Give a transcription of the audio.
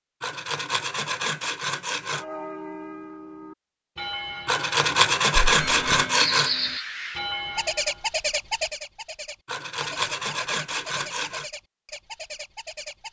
(no speech)